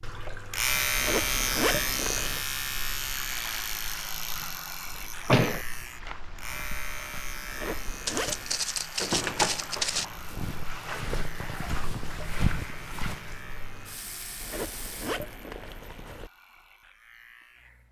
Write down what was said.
(no speech)